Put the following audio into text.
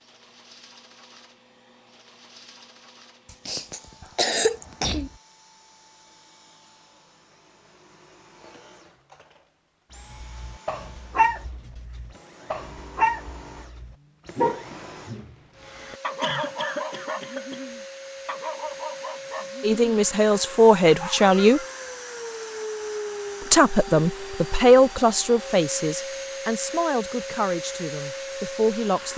Bathing Miss Hale's forehead, shall you? Tap at them, the pale cluster of faces, and smiled good courage to them before he locks